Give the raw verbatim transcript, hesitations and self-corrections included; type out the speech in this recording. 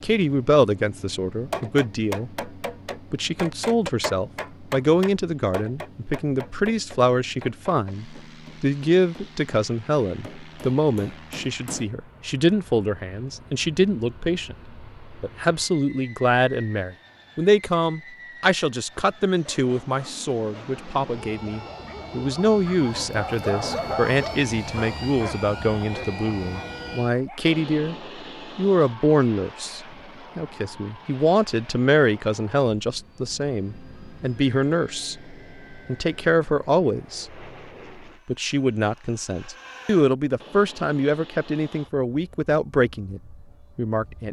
Katie rebelled against this order a good deal, but she consoled herself by going into the garden and picking the prettiest flowers she could find to give to Cousin Helen the moment she should see her. She didn't fold her hands, and she didn't look patient, but absolutely glad and merry. When they come, I shall just cut them in two with my sword, which Papa gave me. It was no use, after this, for Aunt Izzy to make rules about going into the blue room. Why, Katie dear, you are a born nurse. Now kiss me. He wanted to marry Cousin Helen just the same, and be her nurse, and take care of her always. But she would not consent. It'll be the first time you ever kept anything for a week without breaking it, remarked Aunt